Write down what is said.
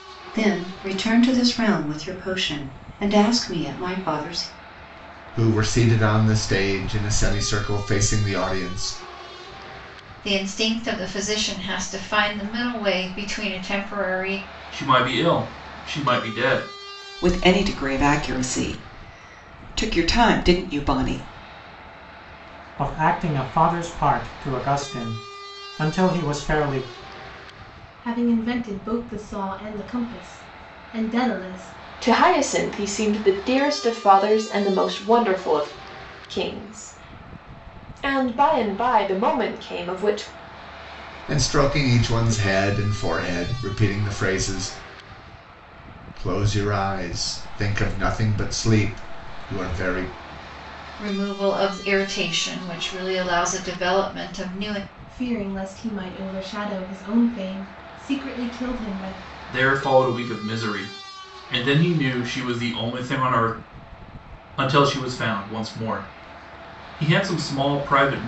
Then return to this realm with your potion, and ask me at my father's. Who were seated on the stage in a semicircle facing the audience. The instinct of the physician has to find the middle way between a temporary... She might be ill. She might be dead. With any degree of accuracy. Took your time, didn't you, Bonnie? Of acting a father's part to Augustine, until he was fairly... Having invented both the saw and the compass, and Daedalus. To Hyacinth he seemed the dearest of fathers and the most wonderful of kings. And by the moment came of which... And stroking each one's head and forehead, repeating the phrases, close your eyes, think of nothing but sleep, you are very... Removal of irritation, which really allows the development of new... Fearing lest he might overshadow his own fame, secretly killed him by... There followed a week of misery, and then he knew she was the only thing on earth, until she was found once more. He had some small private